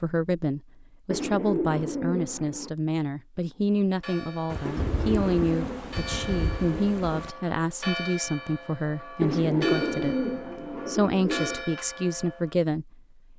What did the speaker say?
for her ribbon, was troubled by his earnestness of manner, but he knew nothing of all that. He only knew that she, whom he loved, had asked him to do something for her, and he had neglected it. So anxious to be excused and forgiven,